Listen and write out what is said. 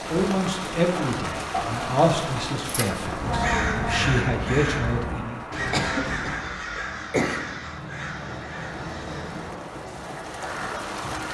Almost every day I asked Mrs. Fairfax if she had yet heard any